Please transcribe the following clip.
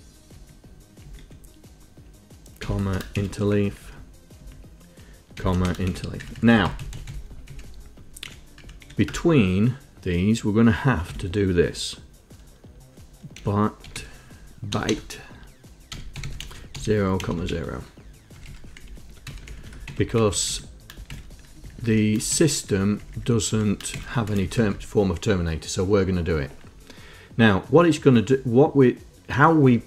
comma, interleaf, comma, interleaf. Now, between these, we're going to have to do this. But byte 0, 0. Because the system doesn't have any form of terminator, so we're going to do it. Now, what it's going to do, how we